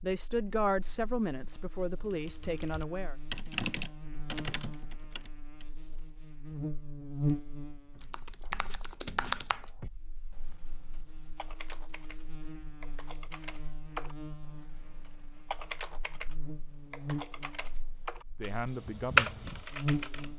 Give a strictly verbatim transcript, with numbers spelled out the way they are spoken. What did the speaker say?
They stood guard several minutes before the police, taken unaware. The hand of the government.